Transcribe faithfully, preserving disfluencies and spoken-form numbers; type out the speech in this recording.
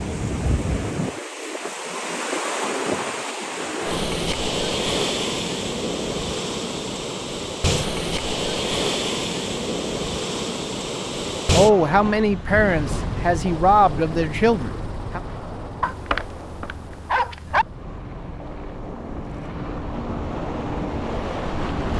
Oh, how many parents has he robbed of their children? How